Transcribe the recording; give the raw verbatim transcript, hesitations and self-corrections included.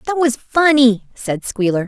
That was funny, said Squealer.